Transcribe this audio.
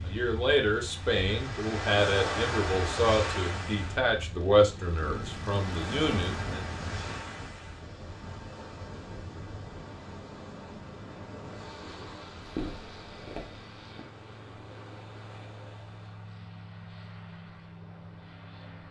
A year later, Spain, who had at intervals sought to detach the Westerners from the Union,